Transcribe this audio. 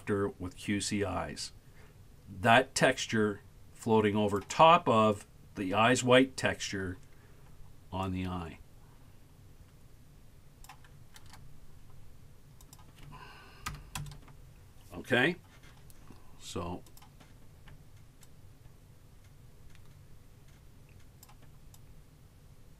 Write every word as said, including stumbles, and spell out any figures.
with Q C eyes. That texture floating over top of the eyes white texture on the eye. Okay, so